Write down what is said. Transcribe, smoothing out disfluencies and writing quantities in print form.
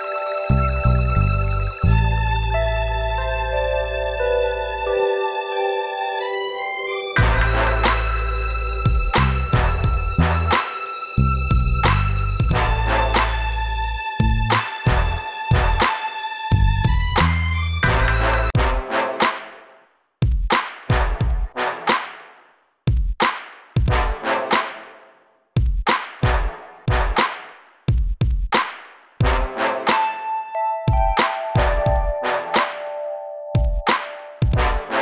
(no speech)